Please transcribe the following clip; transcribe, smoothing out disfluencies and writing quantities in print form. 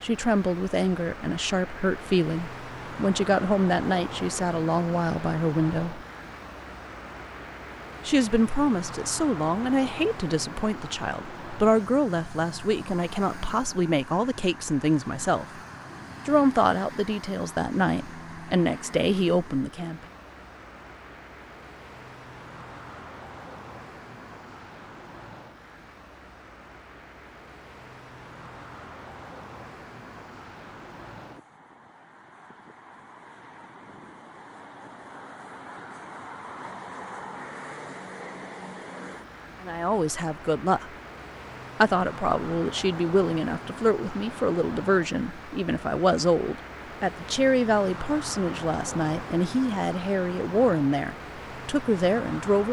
She trembled with anger and a sharp, hurt feeling. When she got home that night, she sat a long while by her window. She has been promised so long, and I hate to disappoint the child, but our girl left last week, and I cannot possibly make all the cakes and things myself. Jerome thought out the details that night, and next day he opened the camp. And I always have good luck. I thought it probable that she'd be willing enough to flirt with me for a little diversion, even if I was old. At the Cherry Valley Parsonage last night, and he had Harriet Warren there. Took her there and drove her